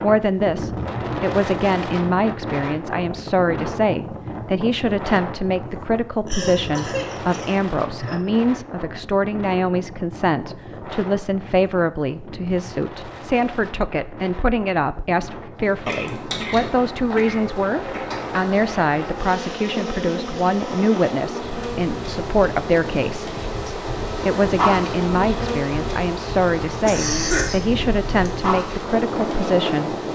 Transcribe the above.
More than this, it was again, in my experience, I am sorry to say, that he should attempt to make the critical position of Ambrose a means of extorting Naomi's consent to listen favorably to his suit. Sandford took it, and putting it up, asked fearfully what those 2 reasons were. On their side, the prosecution produced 1 new witness in support of their case. It was again, in my experience, I am sorry to say, that he should attempt to make the critical position